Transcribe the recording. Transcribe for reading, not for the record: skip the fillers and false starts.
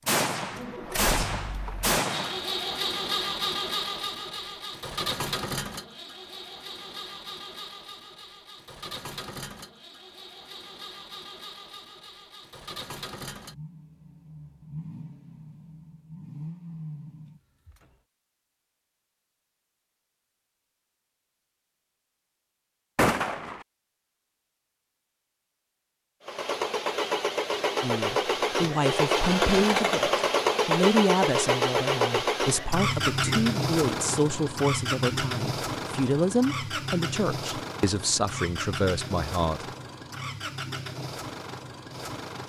The wife of Pompey the Great, Lady Abbess, on the other hand, was part of the two great social forces of her time, feudalism and the church. Years of suffering traversed my heart.